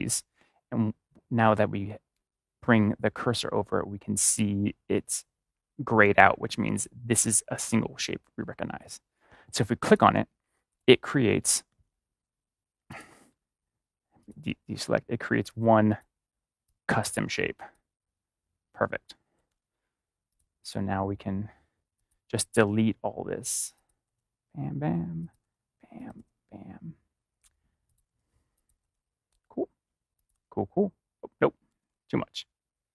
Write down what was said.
And now that we bring the cursor over, we can see it's grayed out, which means this is a single shape we recognize. So if we click on it, it creates deselect. It creates one custom shape. Perfect. So now we can just delete all this. Bam, bam, bam, bam. Cool. Cool, cool. Oh, nope, too much.